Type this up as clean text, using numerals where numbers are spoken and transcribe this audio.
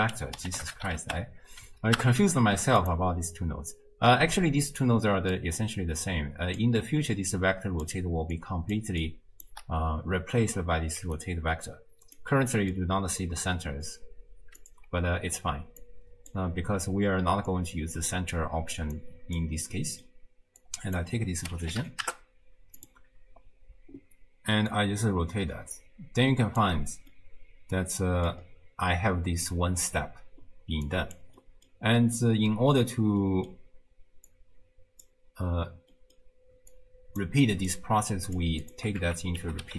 factor. Jesus Christ, I confused myself about these two nodes. Actually, these two nodes are essentially the same. In the future, this vector rotate will be completely replaced by this rotate vector. Currently, you do not see the centers, but it's fine because we are not going to use the center option in this case. And I take this position, and I just rotate that. Then you can find that I have this one step being done. And in order to repeat this process, we take that into repeat.